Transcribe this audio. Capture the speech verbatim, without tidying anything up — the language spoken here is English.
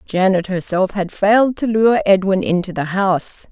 Janet herself had failed to lure Edwin into the house.